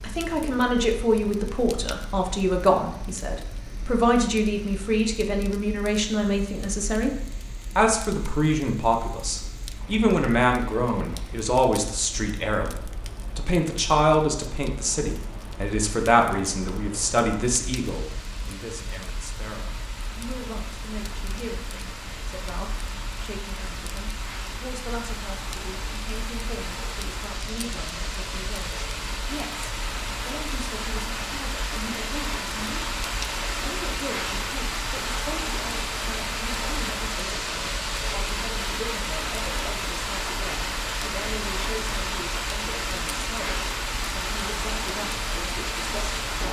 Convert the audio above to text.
"I think I can manage it for you with the porter after you are gone," he said, "provided you leave me free to give any remuneration I may think necessary." As for the Parisian populace, even when a man grown, it is always the street Arab. To paint the child is to paint the city, and it is for that reason that we have studied this eagle and this Arab sparrow. "You will want to make you hear of me," said Ralph, shaking hands with him. Towards the latter part of the week, he came to inform me that he was about to leave London for 3 days. "Yes, the lady said he was a father and he had moved to me. I was not good in peace, but he told me I was only never so little. While he hadn't been there ever after his house again, he then only shows how he was offended from his sorrow, and he was that without, which was best.